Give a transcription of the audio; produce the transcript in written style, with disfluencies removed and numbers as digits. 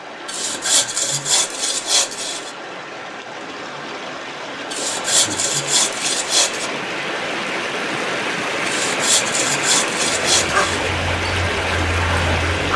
(no speech)